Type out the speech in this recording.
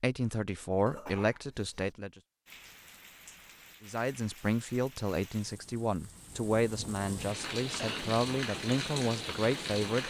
1834, elected to state legislature. Resides in Springfield till 1861. To weigh this man justly, said proudly that Lincoln was the great favorite